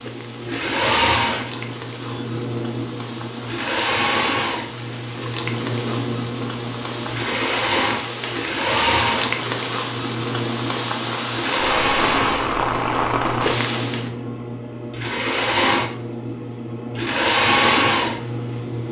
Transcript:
(no speech)